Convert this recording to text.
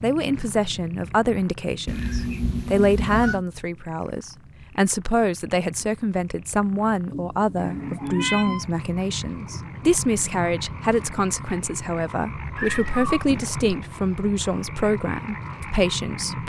They were in possession of other indications. They laid hand on the 3 prowlers, and supposed that they had circumvented some one or other of Brujon's machinations. This miscarriage had its consequences, however, which were perfectly distinct from Brujon's program: patience,